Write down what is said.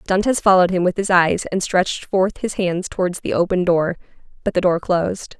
Dantes followed him with his eyes and stretched forth his hands towards the open door, but the door closed.